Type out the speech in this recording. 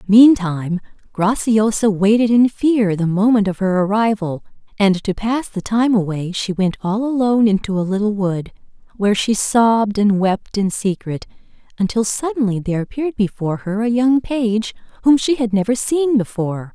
Meantime, Graciosa waited in fear the moment of her arrival, and to pass the time away she went all alone into a little wood, where she sobbed and wept in secret, until suddenly there appeared before her a young page whom she had never seen before.